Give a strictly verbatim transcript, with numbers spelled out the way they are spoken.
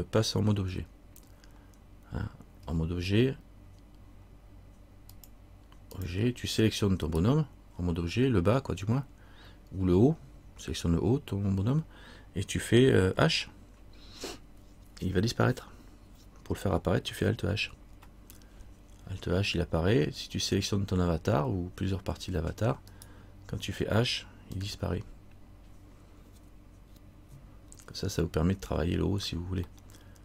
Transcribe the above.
passe en mode objet. Hein, en mode objet. Objet, tu sélectionnes ton bonhomme en mode objet, le bas quoi du moins, ou le haut, sélectionne le haut ton bonhomme, et tu fais euh, H, et il va disparaître. Pour le faire apparaître, tu fais Alt H. Alt H, il apparaît. Si tu sélectionnes ton avatar ou plusieurs parties de l'avatar, quand tu fais H, il disparaît. Comme ça, ça vous permet de travailler le haut si vous voulez.